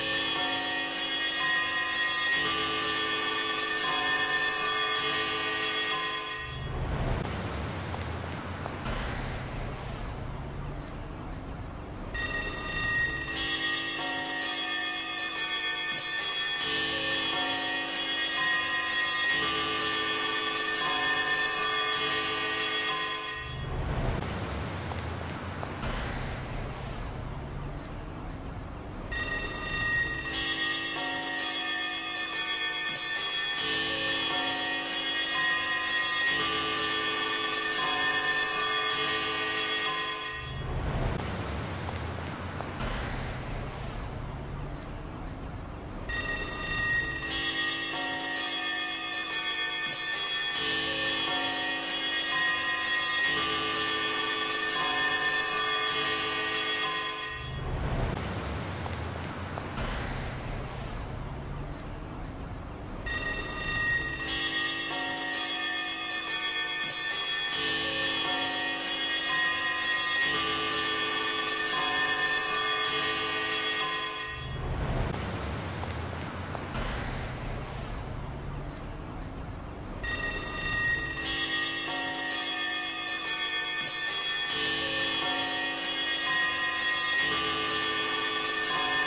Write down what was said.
(no speech)